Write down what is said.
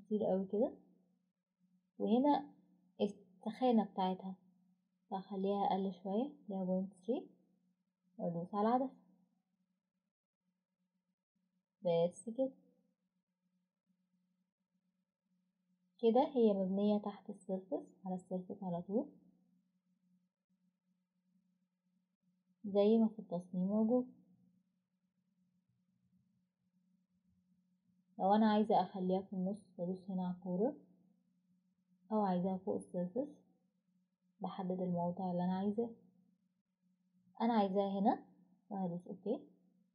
كتير قوي كده. وهنا التخانة بتاعتها فخليها اقل شوية، خليها 0.3 وادوس على العدسة بس كده هي مبنية تحت السيرفس، على السيرفس على طول زي ما في التصميم موجود. لو انا عايزة اخليها في النص بدوس هنا على الكورة، او عايزاها فوق السيرفس بحدد الموضع اللي انا عايزاه. انا عايزاها هنا فهدوس اوكي.